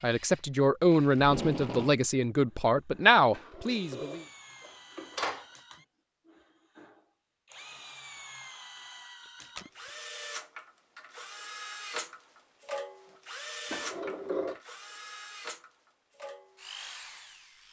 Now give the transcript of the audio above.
I had accepted your own renouncement of the legacy in good part, but now, please believe...